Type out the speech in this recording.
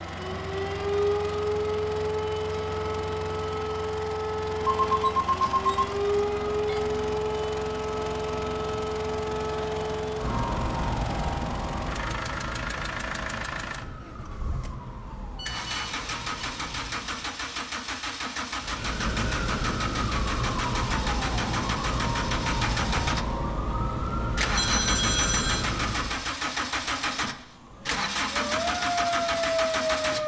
(no speech)